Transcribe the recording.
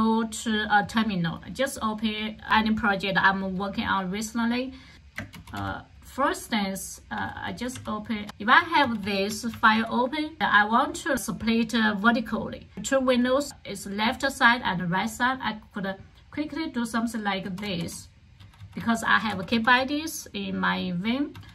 Go to a terminal. Just open any project I'm working on recently. For instance, I just open. If I have this file open, I want to split vertically. 2 windows is left side and right side. I could quickly do something like this because I have kept IDs in my Vim.